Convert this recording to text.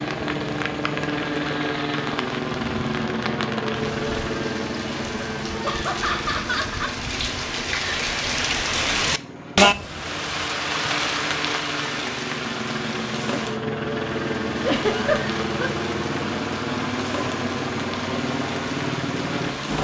(no speech)